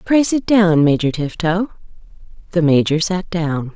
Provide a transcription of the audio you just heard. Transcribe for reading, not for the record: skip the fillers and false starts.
Pray sit down, Major Tifto. The Major sat down.